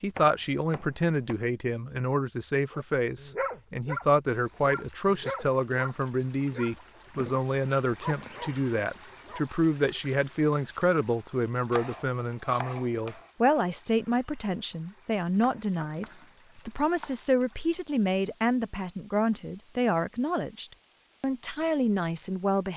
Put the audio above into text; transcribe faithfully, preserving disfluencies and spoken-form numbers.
He thought she only pretended to hate him in order to save her face, and he thought that her quite atrocious telegram from Brindisi was only another attempt to do that, to prove that she had feelings credible to a member of the feminine commonweal. Well, I state my pretension. They are not denied. The promises so repeatedly made and the patent granted, they are acknowledged. You're entirely nice and well behaved.